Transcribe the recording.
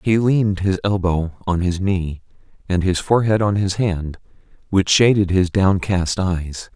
He leaned his elbow on his knee and his forehead on his hand, which shaded his downcast eyes.